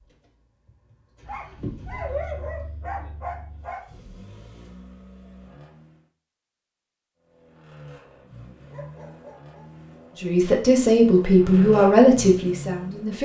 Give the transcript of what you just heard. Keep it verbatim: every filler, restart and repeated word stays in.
That disable people who are relatively sound in the